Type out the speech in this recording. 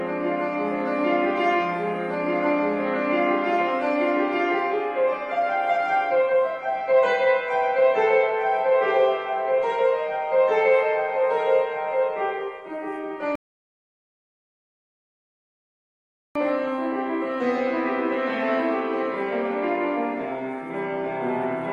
(no speech)